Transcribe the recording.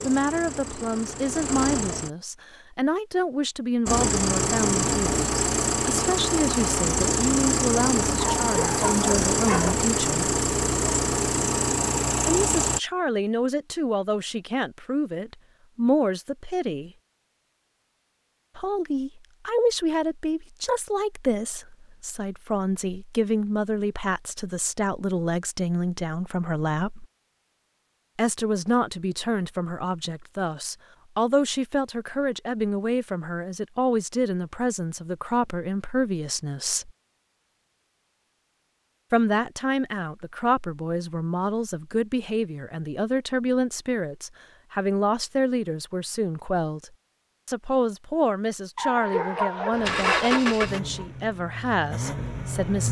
The matter of the plums isn't my business, and I don't wish to be involved in your family affairs, especially as you say that you mean to allow Mrs. Charlie to enjoy her own in the future. And Mrs. Charlie knows it too, although she can't prove it. More's the pity. Polly, I wish we had a baby just like this, sighed Phronsie, giving motherly pats to the stout little legs dangling down from her lap. Esther was not to be turned from her object thus, although she felt her courage ebbing away from her as it always did in the presence of the Cropper imperviousness. From that time out, the Cropper boys were models of good behavior, and the other turbulent spirits, having lost their leaders, were soon quelled. "Suppose poor Mrs. Charlie will get one of them any more than she ever has," said Mrs.